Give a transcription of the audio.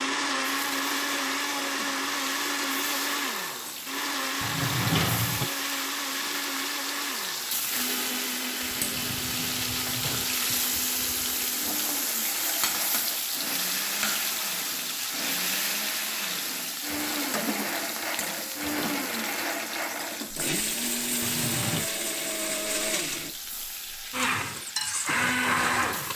(no speech)